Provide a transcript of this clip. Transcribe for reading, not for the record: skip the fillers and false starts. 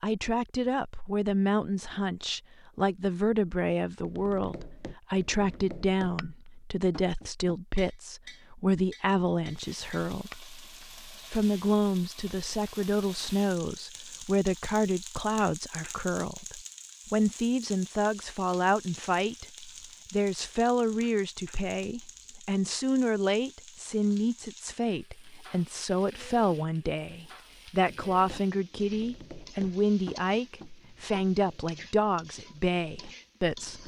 I tracked it up where the mountains hunch like the vertebrae of the world. I tracked it down to the death-stilled pits where the avalanches hurled. From the gloams to the sacerdotal snows where the carded clouds are curled. When thieves and thugs fall out and fight, there's fell arrears to pay, and soon or late sin meets its fate, and so it fell one day. That claw-fingered kitty and Windy Ike fanged up like dogs at bay. Bits.